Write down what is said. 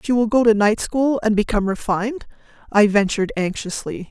You will go to night school and become refined? I ventured anxiously.